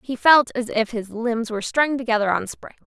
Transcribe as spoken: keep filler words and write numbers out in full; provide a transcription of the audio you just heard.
He felt as if his limbs were strung together on spring.